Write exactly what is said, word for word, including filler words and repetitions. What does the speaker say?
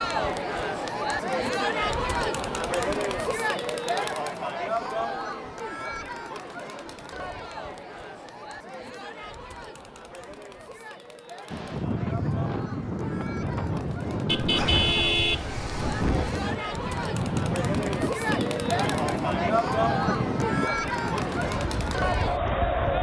(no speech)